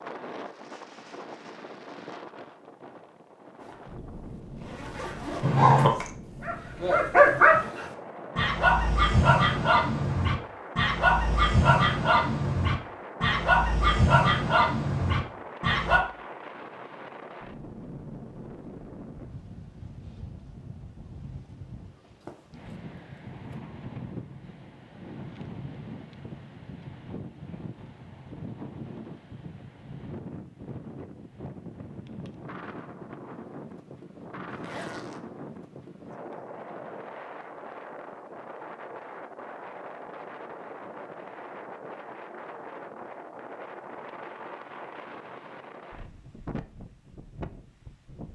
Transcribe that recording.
(no speech)